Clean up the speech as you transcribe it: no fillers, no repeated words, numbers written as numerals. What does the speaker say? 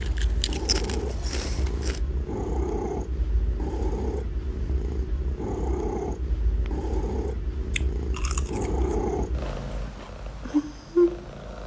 (no speech)